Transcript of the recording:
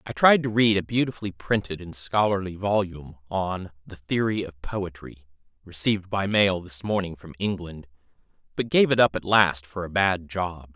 I tried to read a beautifully printed and scholarly volume on The Theory of Poetry, received by mail this morning from England, but gave it up at last for a bad job.